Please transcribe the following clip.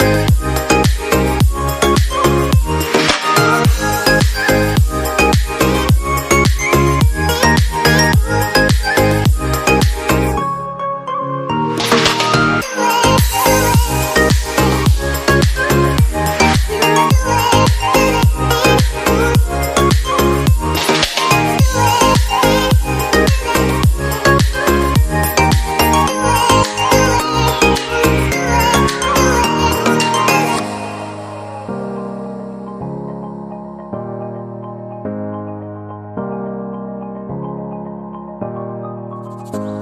(no speech)